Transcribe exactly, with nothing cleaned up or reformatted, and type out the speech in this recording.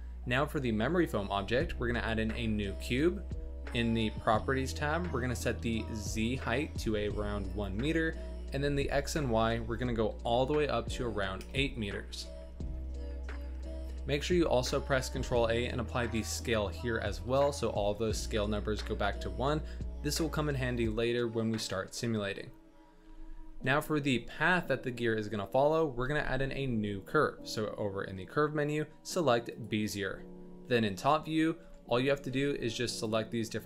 Now for the memory foam object, we're going to add in a new cube. In the properties tab, we're going to set the Z height to around one meter, and then the X and Y, we're going to go all the way up to around eight meters. Make sure you also press control A and apply the scale here as well, so all of those scale numbers go back to one. This will come in handy later when we start simulating. Now for the path that the gear is going to follow, we're going to add in a new curve. So over in the curve menu, select Bezier. Then in top view, all you have to do is just select these different